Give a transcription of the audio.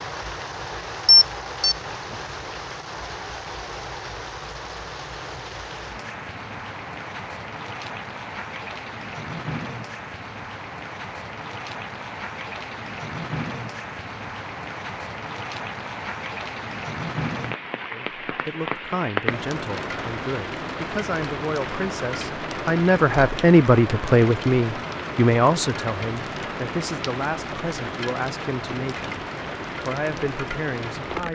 It looked kind and gentle and good. Because I am the royal princess, I never have anybody to play with me. You may also tell him that this is the last present you will ask him to make, for I have been preparing a surprise